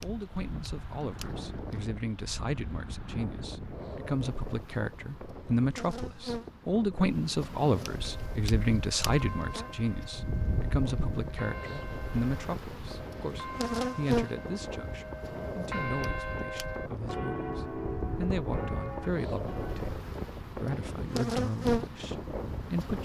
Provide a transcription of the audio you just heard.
old acquaintance of Oliver's, exhibiting decided marks of genius, becomes a public character in the metropolis. Old acquaintance of Oliver's, exhibiting decided marks of genius, becomes a public character in the metropolis. Of course, he entered at this juncture into no explanation of his motives, and they walked on very lovingly together, gratifying their darling wish, and put